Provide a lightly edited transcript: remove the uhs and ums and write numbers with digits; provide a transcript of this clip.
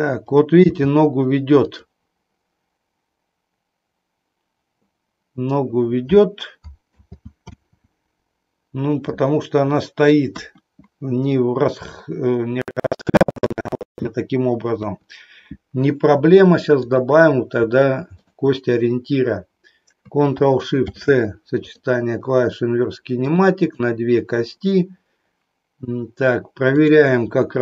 Так, вот видите, ногу ведет. Ногу ведет. Ну, потому что она стоит не расхлябанная, вот таким образом. Не проблема. Сейчас добавим тогда кость ориентира. Ctrl-Shift-C. Сочетание клавиш Inverse Kinematic на 2 кости. Так, проверяем, как